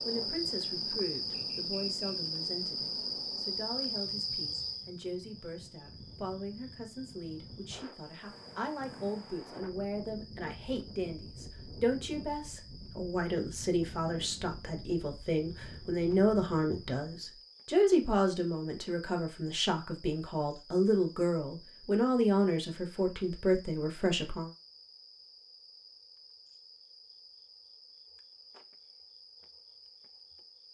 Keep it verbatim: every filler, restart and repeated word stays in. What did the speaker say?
When the princess reproved, the boy seldom resented it, so Dolly held his peace and Josie burst out, following her cousin's lead, which she thought a hack. I like old boots and wear them, and I hate dandies. Don't you, Bess? Oh, why don't the city fathers stop that evil thing when they know the harm it does? Josie paused a moment to recover from the shock of being called a little girl when all the honors of her fourteenth birthday were fresh upon.